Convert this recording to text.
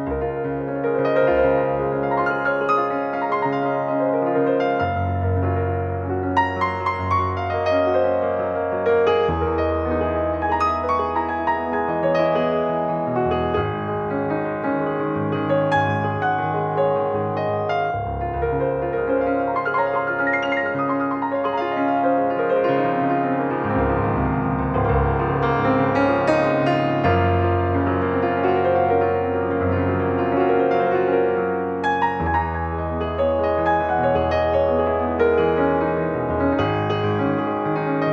(no speech)